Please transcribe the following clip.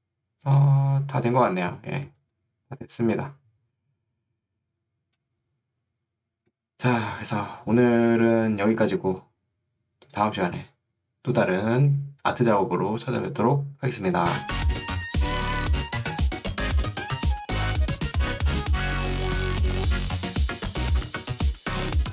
다 된 것 같네요. 예, 다 됐습니다. 자, 그래서 오늘은 여기까지고 다음 시간에 또 다른 아트 작업으로 찾아뵙도록 하겠습니다.